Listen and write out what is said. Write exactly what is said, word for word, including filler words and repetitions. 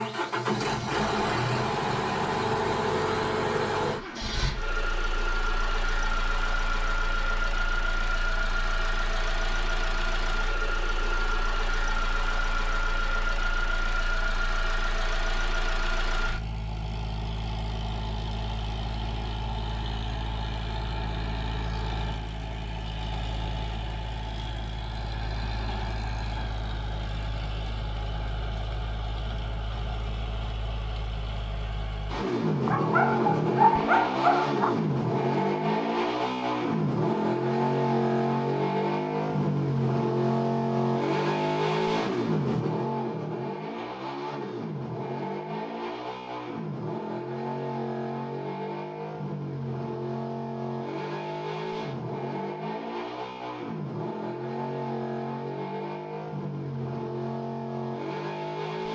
(no speech)